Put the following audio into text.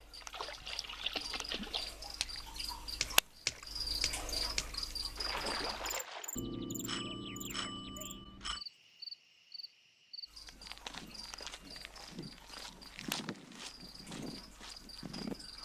(no speech)